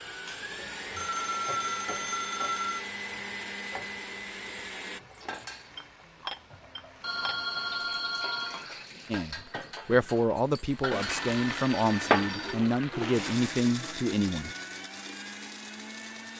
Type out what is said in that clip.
Wherefore all the people abstained from almsdeed, and none could give anything to anyone.